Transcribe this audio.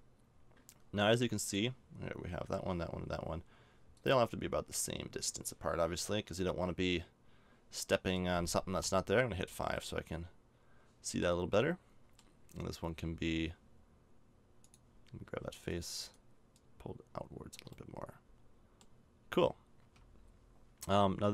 Now, as you can see, here we have that one, that one, and that one. They all have to be about the same distance apart, obviously, because you don't want to be stepping on something that's not there. I'm going to hit 5 so I can see that a little better. And this one can be, let me grab that face, pulled outwards a little bit more. Cool. Now